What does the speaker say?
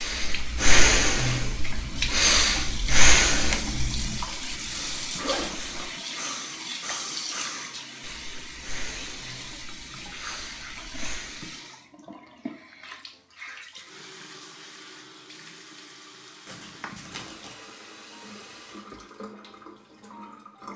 (no speech)